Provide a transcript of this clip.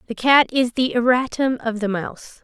The cat is the erratum of the mouse.